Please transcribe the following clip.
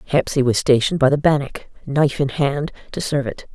Hepsy was stationed by the bannock, knife in hand, to serve it.